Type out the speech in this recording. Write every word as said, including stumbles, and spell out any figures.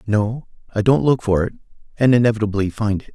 No, I don't look for it and inevitably find it.